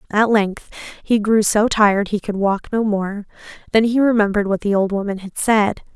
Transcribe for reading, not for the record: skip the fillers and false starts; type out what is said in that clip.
At length, he grew so tired he could walk no more. Then he remembered what the old woman had said.